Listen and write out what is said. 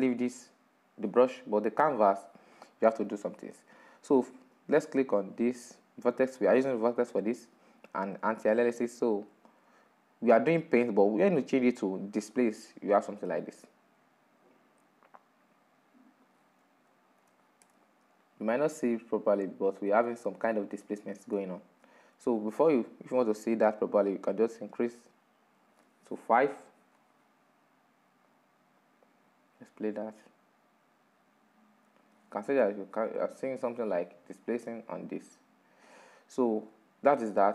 leave the brush, but the canvas, you have to do some things. So let's click on this vertex. We are using vertex for this and anti-analysis. So we are doing paint, but when you change it to displace, you have something like this. You might not see it properly, but we're having some kind of displacements going on. So before if you want to see that properly, you can just increase to 5. Let's play that. You can see that you are seeing something like displacing on this. So that is that.